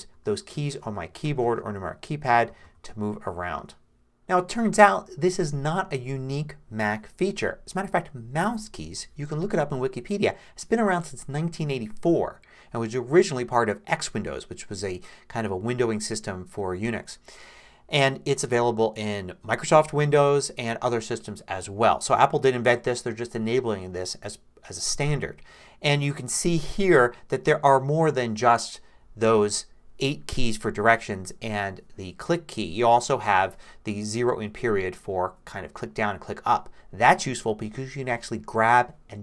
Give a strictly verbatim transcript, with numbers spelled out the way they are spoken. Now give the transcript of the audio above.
those keys on my keyboard or numeric keypad to move around. Now it turns out this is not a unique Mac feature. As a matter of fact, mouse keys, you can look it up in Wikipedia, has been around since nineteen eighty-four and was originally part of X Windows, which was a kind of a windowing system for Unix. And it's available in Microsoft Windows and other systems as well. So Apple didn't invent this. They're just enabling this as, as a standard. And you can see here that there are more than just those eight keys for directions and the click key. You also have the zero in period for kind of click down and click up. That's useful because you can actually grab and